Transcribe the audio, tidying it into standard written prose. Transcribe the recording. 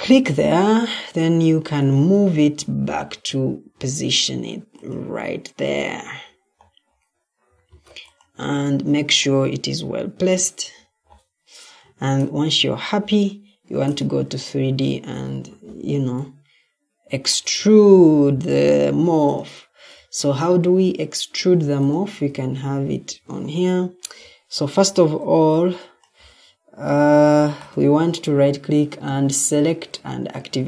click there, then you can move it back to position it right there. And make sure it is well placed. And once you're happy, you want to go to 3D and, extrude the morph. So how do we extrude the morph? We can have it on here. So first of all, we want to right click and select and activate